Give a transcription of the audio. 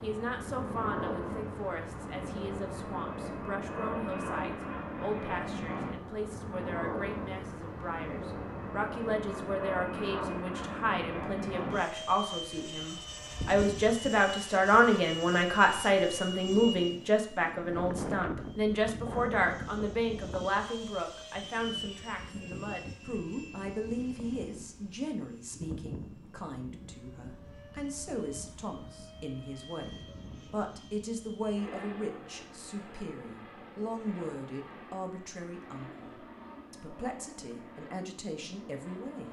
He is not so fond of the thick forests as he is of swamps, brush-grown hillsides, old pastures, and places where there are great masses of briars. Rocky ledges where there are caves in which to hide and plenty of brush also suit him. I was just about to start on again when I caught sight of something moving just back of an old stump. Then just before dark, on the bank of the Laughing Brook, I found some tracks in the mud. Prue, I believe he is, generally speaking, kind to her. And so is Thomas, in his way. But it is the way of a rich, superior, long-worded, arbitrary uncle. Perplexity and agitation every way.